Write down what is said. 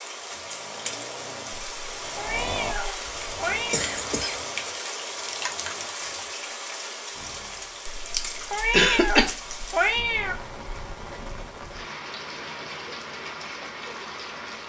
(no speech)